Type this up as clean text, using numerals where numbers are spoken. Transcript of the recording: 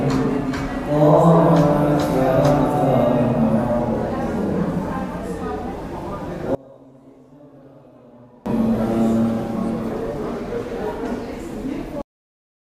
(no speech)